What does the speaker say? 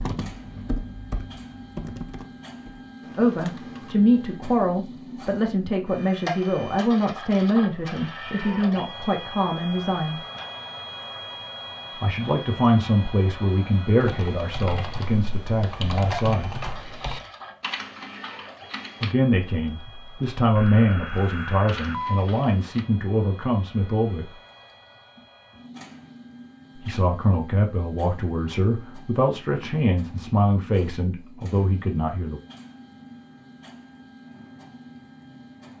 Over, to meet, to quarrel, but let him take what measures he will, I will not stay a moment with him, if he be not quite calm and resigned. I should like to find some place where we can barricade ourselves against attack from all sides. Again they came, this time a man opposing Tarzan, and a lion seeking to overcome Smith Oldwick. He saw Colonel Campbell walk towards her with outstretched hands and smiling face, and although he could not hear the